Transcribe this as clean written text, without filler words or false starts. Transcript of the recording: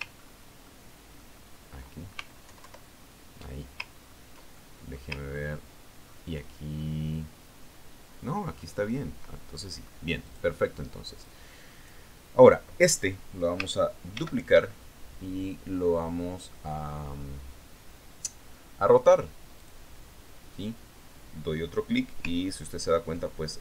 Aquí. Ahí. Déjeme ver. Y aquí. No, aquí está bien. Entonces sí. Bien, perfecto entonces. Ahora, este lo vamos a duplicar y lo vamos a rotar. ¿Sí? Doy otro clic y si usted se da cuenta, pues